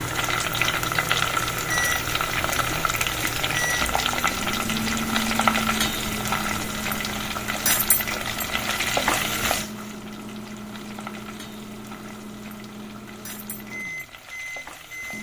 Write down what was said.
(no speech)